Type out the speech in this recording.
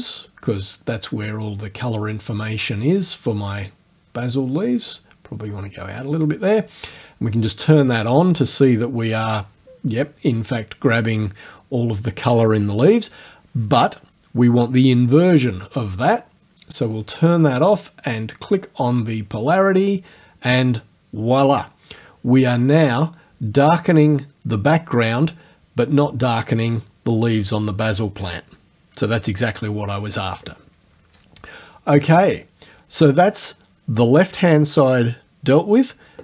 because that's where all the colour information is for my basil leaves. Probably want to go out a little bit there. And we can just turn that on to see that we are, yep, in fact grabbing all of the colour in the leaves, but we want the inversion of that. So we'll turn that off and click on the polarity, and voila. We are now darkening the background, but not darkening the leaves on the basil plant. So that's exactly what I was after. Okay, so that's the left-hand side dealt with.